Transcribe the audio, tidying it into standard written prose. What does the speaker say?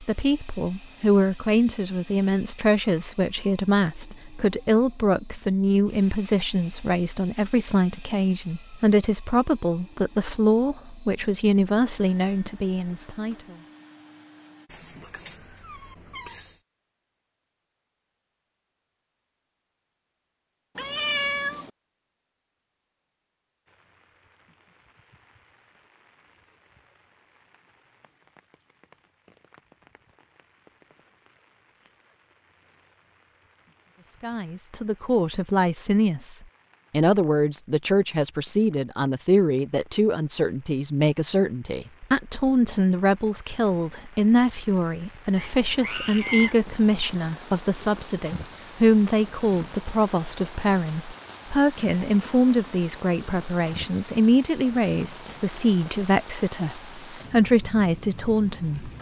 The people, who were acquainted with the immense treasures which he had amassed, could ill brook the new impositions raised on every slight occasion; and it is probable that the flaw which was universally known to be in his title disguise to the court of Licinius. In other words, the Church has proceeded on the theory that two uncertainties make a certainty. At Taunton, the rebels killed, in their fury, an officious and eager commissioner of the subsidy, whom they called the Provost of Perin. Perkin, informed of these great preparations, immediately raised the siege of Exeter, and retired to Taunton.